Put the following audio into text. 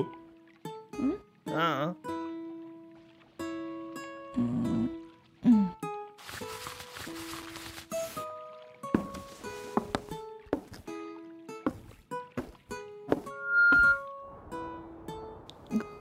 (no speech)